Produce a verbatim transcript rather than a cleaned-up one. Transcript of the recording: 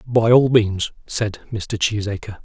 "By all means," said Mister Cheesacre.